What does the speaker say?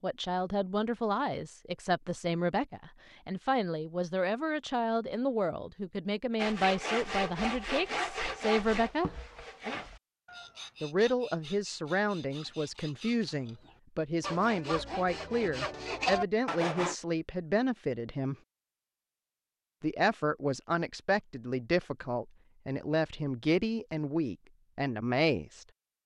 What child had wonderful eyes, except the same Rebecca? And finally, was there ever a child in the world who could make a man buy soap by the 100 cakes, save Rebecca? The riddle of his surroundings was confusing, but his mind was quite clear. Evidently, his sleep had benefited him. The effort was unexpectedly difficult, and it left him giddy and weak and amazed.